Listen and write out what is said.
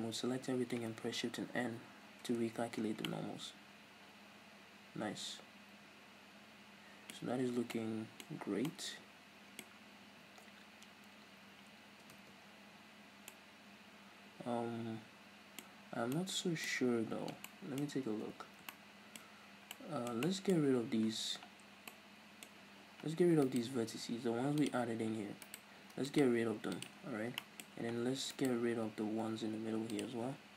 We'll select everything and press Shift and N to recalculate the normals. Nice. So that is looking great. I'm not so sure though. Let me take a look. Let's get rid of these. Let's get rid of these vertices, the ones we added in here. Let's get rid of them, alright? And then let's get rid of the ones in the middle here as well.